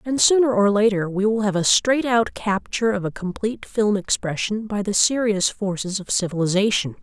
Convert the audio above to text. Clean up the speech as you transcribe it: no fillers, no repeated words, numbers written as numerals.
And sooner or later we will have a straight-out capture of a complete film expression by the serious forces of civilization.